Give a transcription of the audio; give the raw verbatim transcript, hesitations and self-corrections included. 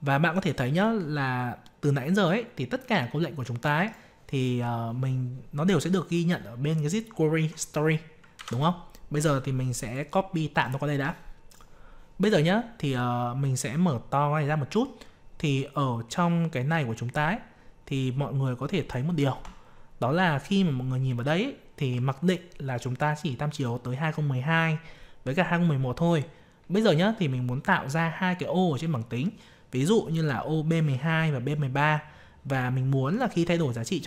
Và bạn có thể thấy nhá là từ nãy đến giờ ấy thì tất cả câu lệnh của chúng ta ấy thì uh, mình nó đều sẽ được ghi nhận ở bên cái git query history, đúng không? Bây giờ thì mình sẽ copy tạm nó qua đây đã. Bây giờ nhá thì uh, mình sẽ mở to này ra một chút. Thì ở trong cái này của chúng ta ấy, thì mọi người có thể thấy một điều, đó là khi mà mọi người nhìn vào đây ấy, thì mặc định là chúng ta chỉ tham chiếu tới hai không một hai với cả hai không một một thôi. Bây giờ nhá thì mình muốn tạo ra hai cái ô ở trên bảng tính, ví dụ như là ô B mười hai và B mười ba, và mình muốn là khi thay đổi giá trị